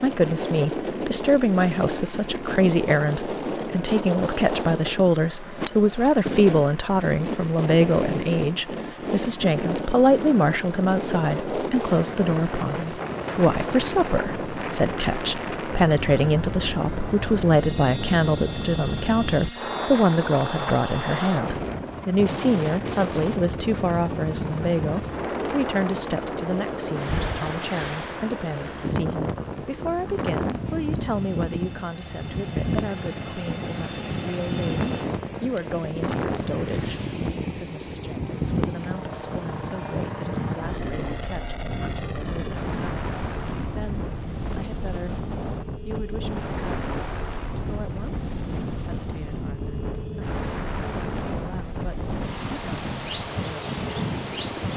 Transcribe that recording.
My goodness me, disturbing my house with such a crazy errand, and taking old Ketch by the shoulders, who was rather feeble and tottering from lumbago and age, Mrs. Jenkins politely marshalled him outside, and closed the door upon him. "Why, for supper," said Ketch, penetrating into the shop, which was lighted by a candle that stood on the counter, the one the girl had brought in her hand. The new senior, Huntley, lived too far off for his lumbago, so he turned his steps to the next senior's, Tom Channing, and demanded to see him. "Before I begin, will you tell me whether you condescend to admit that our good Queen is a real lady?" "You are going into your dotage," said Mrs. Jenkins, with an amount of scorn so great that it exasperated Ketch as much as their words themselves. "Then I had better you would wish me, perhaps, to go at once?" hesitated Arthur. "I know it must be allowed, but I can't help accepting a little kindness."